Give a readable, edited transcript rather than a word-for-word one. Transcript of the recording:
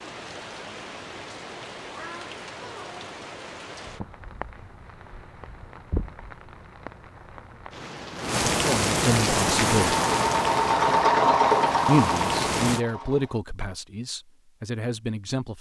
Communities, in their political capacities, as it has been exemplified